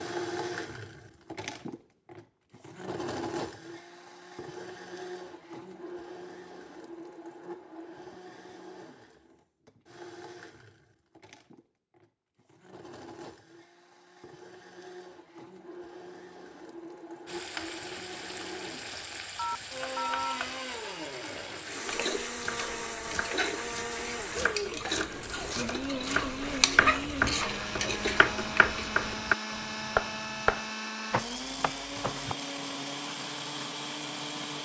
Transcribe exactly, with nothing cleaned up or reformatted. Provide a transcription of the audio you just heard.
(no speech)